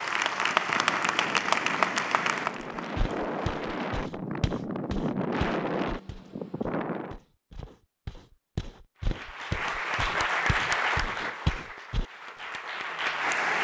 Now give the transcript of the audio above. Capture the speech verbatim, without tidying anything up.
(no speech)